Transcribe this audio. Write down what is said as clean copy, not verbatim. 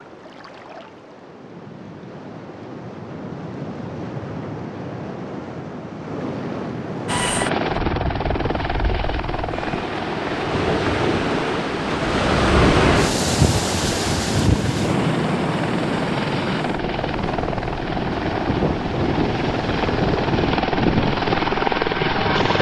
(no speech)